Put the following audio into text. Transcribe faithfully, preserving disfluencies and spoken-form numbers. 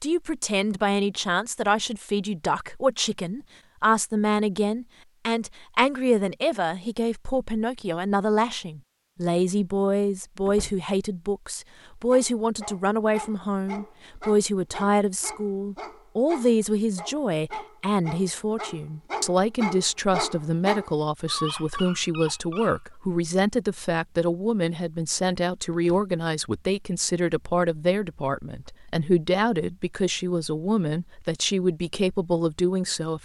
Do you pretend by any chance that I should feed you duck or chicken?" asked the man again, and, angrier than ever, he gave poor Pinocchio another lashing. Lazy boys, boys who hated books, boys who wanted to run away from home, boys who were tired of school, all these were his joy and his fortune. Dislike and distrust of the medical officers with whom she was to work, who resented the fact that a woman had been sent out to reorganize what they considered a part of their department, and who doubted, because she was a woman, that she would be capable of doing so